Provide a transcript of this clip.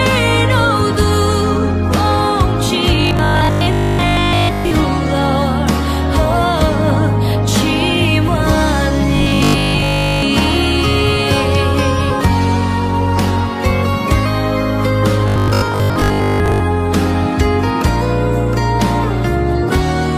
(no speech)